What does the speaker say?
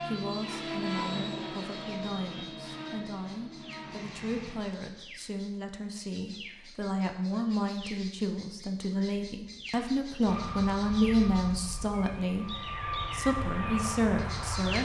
He was, in a manner, publicly known, but a true pirate soon let her see that I had more mind to the jewels than to the lady. 11 o'clock when Allenby announced stolidly, "Supper is served, sir."